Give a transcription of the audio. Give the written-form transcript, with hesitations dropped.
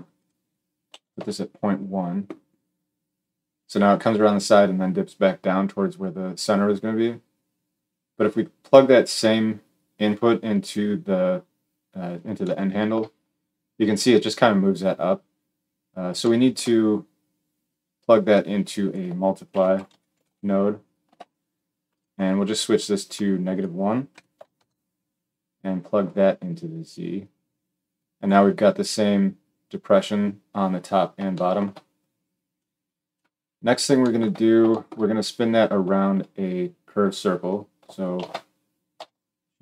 Put this at 0.1. So now it comes around the side and then dips back down towards where the center is going to be. But if we plug that same input into the end handle, you can see it just kind of moves that up. So we need to plug that into a multiply node. And we'll just switch this to -1 and plug that into the Z. And now we've got the same depression on the top and bottom. Next thing we're going to do, we're going to spin that around a curved circle. So